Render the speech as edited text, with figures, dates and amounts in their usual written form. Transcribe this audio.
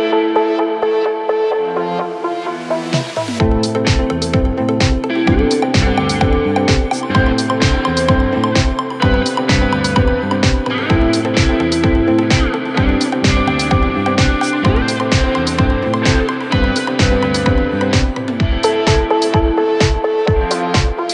(no speech)